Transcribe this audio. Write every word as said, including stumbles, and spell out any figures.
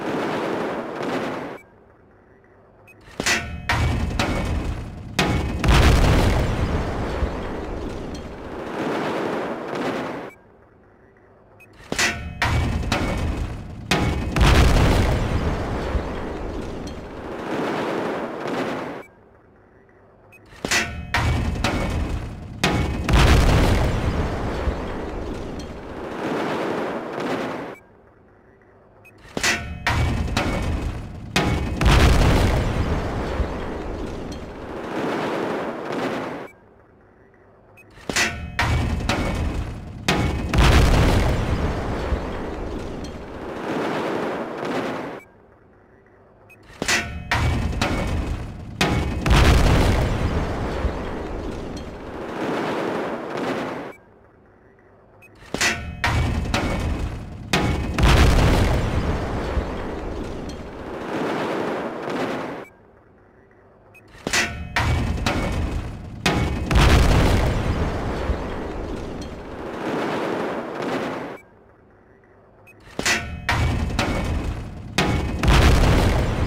(no speech)